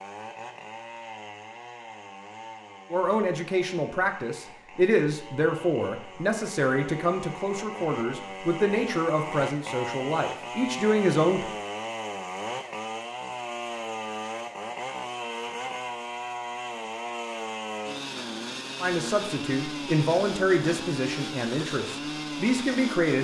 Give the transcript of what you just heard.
For our own educational practice, it is, therefore, necessary to come to closer quarters with the nature of present social life, each doing his own find a substitute in voluntary disposition and interest. These can be created